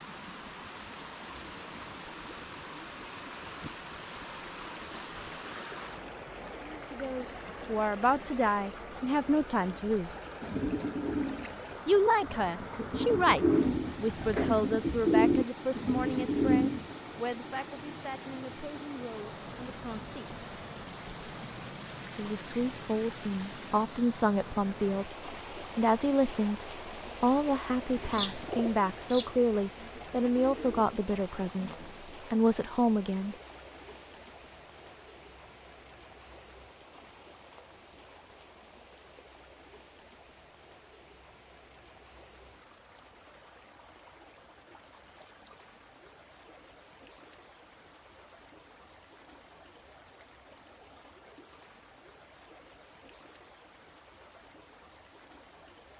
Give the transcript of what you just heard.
Those who are about to die and have no time to lose. You like her. She writes, whispered Hulda to Rebecca the first morning at prayer, where the faculty sat in the paving row on the front seat. It was a sweet old theme, often sung at Plumfield, and as he listened, all the happy past came back so clearly that Emil forgot the bitter present, and was at home again.